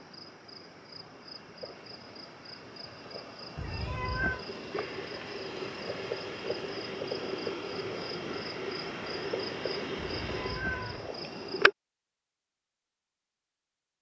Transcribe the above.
(no speech)